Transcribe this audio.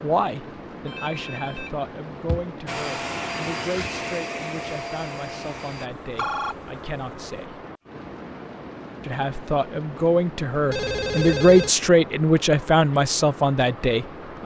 Why? Then I should have thought of going to her in the great strait in which I found myself on that day. I cannot say. Should have thought of going to her in the great strait in which I found myself on that day.